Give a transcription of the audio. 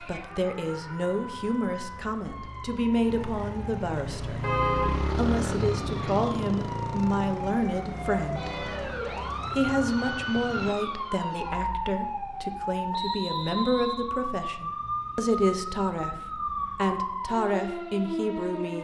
But there is no humorous comment to be made upon the barrister, unless it is to call him my learned friend. He has much more right than the actor to claim to be a member of the profession, as it is Taref, and Taref in Hebrew means